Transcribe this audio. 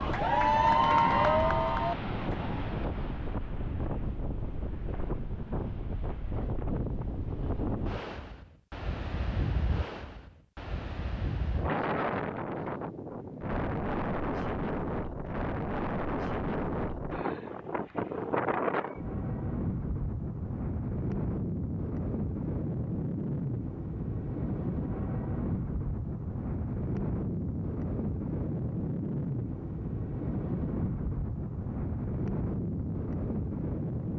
(no speech)